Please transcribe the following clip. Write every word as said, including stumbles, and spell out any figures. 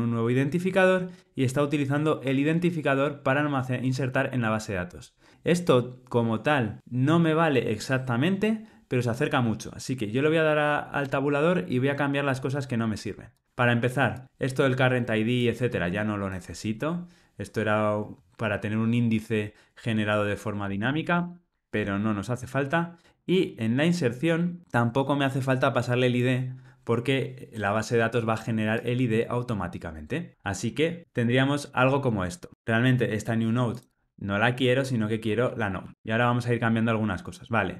un nuevo identificador y está utilizando el identificador para insertar en la base de datos. Esto como tal no me vale exactamente, pero se acerca mucho. Así que yo le voy a dar a, al tabulador y voy a cambiar las cosas que no me sirven. Para empezar, esto del Current I D, etcétera, ya no lo necesito. Esto era para tener un índice generado de forma dinámica, pero no nos hace falta. Y en la inserción tampoco me hace falta pasarle el I D, porque la base de datos va a generar el I D automáticamente. Así que tendríamos algo como esto. Realmente esta new node no la quiero, sino que quiero la node. Y ahora vamos a ir cambiando algunas cosas. Vale,